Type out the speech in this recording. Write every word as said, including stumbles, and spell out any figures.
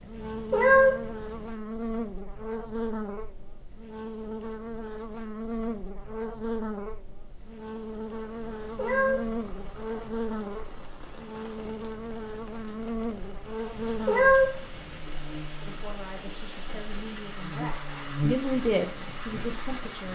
Maybe we did. We discomfiture.